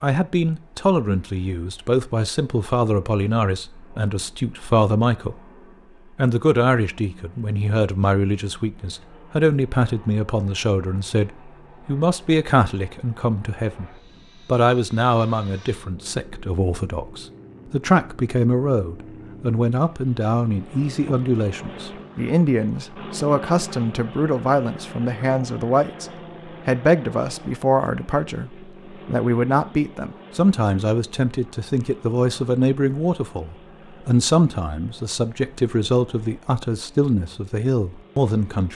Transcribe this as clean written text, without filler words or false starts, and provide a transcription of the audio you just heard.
I had been tolerantly used both by simple Father Apollinaris and astute Father Michael, and the good Irish deacon, when he heard of my religious weakness, had only patted me upon the shoulder and said, "You must be a Catholic and come to heaven." But I was now among a different sect of orthodox. The track became a road, and went up and down in easy undulations. The Indians, so accustomed to brutal violence from the hands of the whites, had begged of us before our departure that we would not beat them. Sometimes I was tempted to think it the voice of a neighbouring waterfall, and sometimes the subjective result of the utter stillness of the hill. Northern country